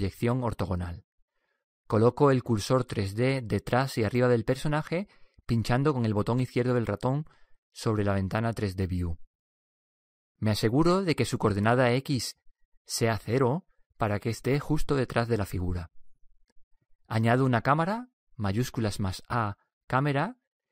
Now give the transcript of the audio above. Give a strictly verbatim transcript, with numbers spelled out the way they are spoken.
proyección ortogonal. Coloco el cursor tres D detrás y arriba del personaje, pinchando con el botón izquierdo del ratón sobre la ventana tres D View. Me aseguro de que su coordenada X sea cero para que esté justo detrás de la figura. Añado una cámara, mayúsculas más A, cámara,